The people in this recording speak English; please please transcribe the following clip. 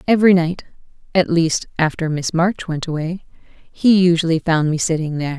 Every night, at least after Miss March went away, he usually found me sitting there,